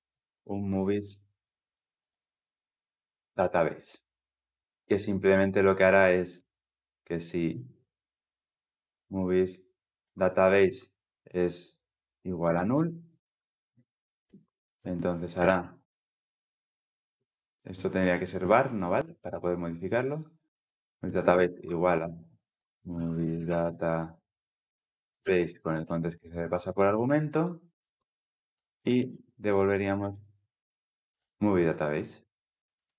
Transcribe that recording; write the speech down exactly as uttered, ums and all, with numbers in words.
un movies database, que simplemente lo que hará es que si movies database es igual a null, entonces hará, esto tendría que ser var, no val, para poder modificarlo, movies database igual a movies database con el context que se le pasa por argumento y devolveríamos movies database.